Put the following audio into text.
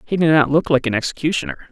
He did not look like an executioner.